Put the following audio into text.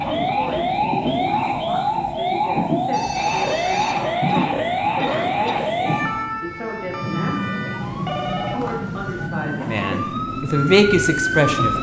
Man, the vaguest expression of